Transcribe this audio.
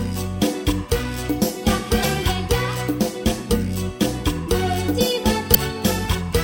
(no speech)